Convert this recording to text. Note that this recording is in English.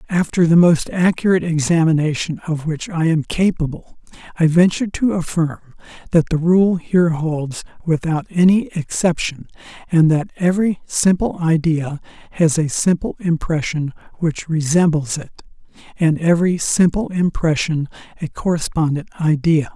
After the most accurate examination of which I am capable, I venture to affirm that the rule here holds without any exception, and that every simple idea has a simple impression which resembles it, and every simple impression a correspondent idea.